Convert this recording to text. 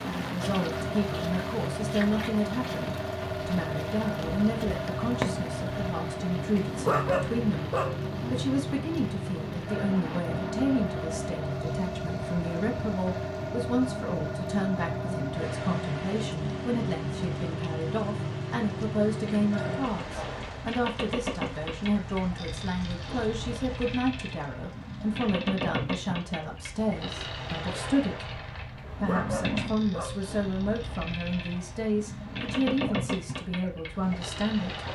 Charlotte keeping her course as though nothing had happened. Mary Galloway would never let the consciousness of the past intrude itself between them, but she was beginning to feel that the only way of attaining to this state of detachment from the irreparable was once for all to turn back with him to its contemplation, when at length she had been carried off, and proposed a game of cards, and after this diversion had drawn to its languid close, she said good night to Darrow, and followed Madame de Chantelle upstairs, and withstood it. Perhaps such fondness was so remote from her in these days that she had even ceased to be able to understand it.